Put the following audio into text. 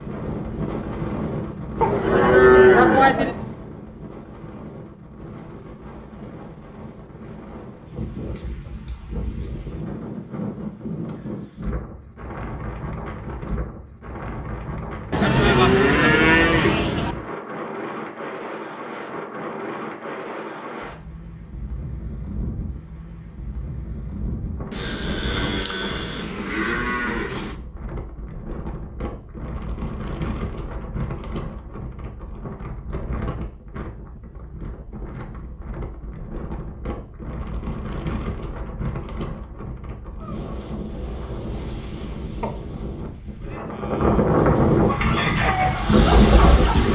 (no speech)